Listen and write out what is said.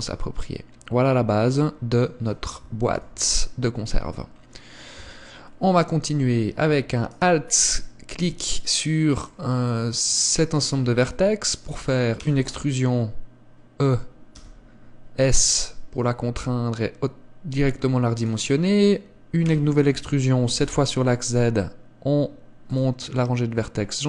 appropriées. Voilà la base de notre boîte de conserve. On va continuer avec un Alt-clic sur cet ensemble de vertex pour faire une extrusion ES pour la contraindre et directement la redimensionner. Une nouvelle extrusion, cette fois sur l'axe Z, on monte la rangée de vertex